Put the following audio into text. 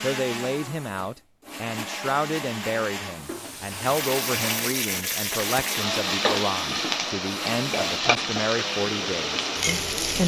So they laid him out, and shrouded and buried him, and held over him readings and prelections of the Quran, to the end of the customary 40 days.